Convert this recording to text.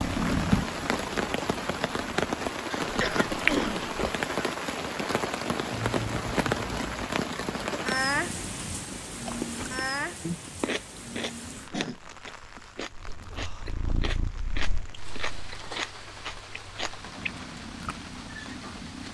(no speech)